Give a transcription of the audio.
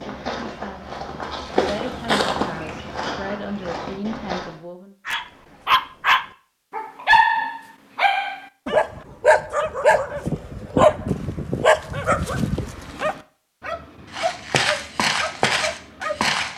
Very tender flowers spread under a green tent of woven.